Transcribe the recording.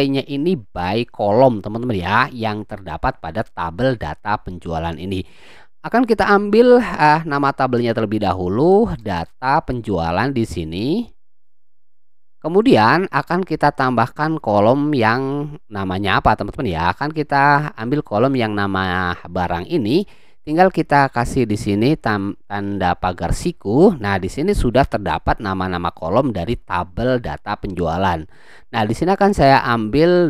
Nilainya ini by kolom teman-teman ya, yang terdapat pada tabel data penjualan ini. Akan kita ambil nama tabelnya terlebih dahulu, data penjualan di sini. Kemudian akan kita tambahkan kolom yang namanya apa teman-teman ya. Akan kita ambil kolom yang nama barang ini, tinggal kita kasih di sini tanda pagar siku. Nah, di sini sudah terdapat nama-nama kolom dari tabel data penjualan. Nah, di sini akan saya ambil